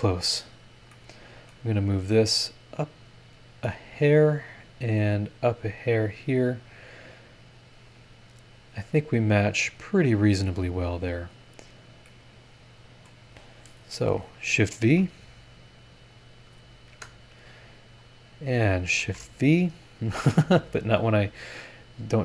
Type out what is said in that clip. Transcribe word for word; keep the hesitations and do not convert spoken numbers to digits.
Close. I'm going to move this up a hair and up a hair here. I think we match pretty reasonably well there. So Shift V and Shift V, but not when I don't